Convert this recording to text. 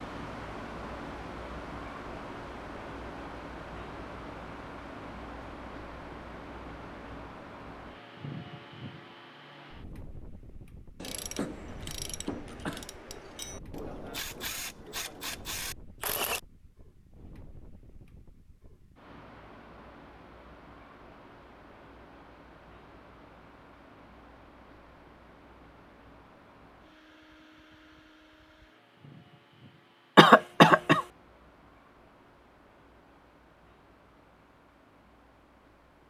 (no speech)